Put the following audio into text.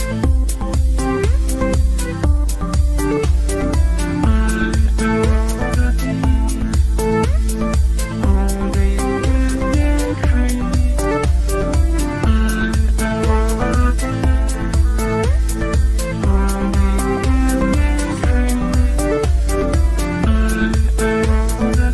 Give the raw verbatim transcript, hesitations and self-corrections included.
(no speech)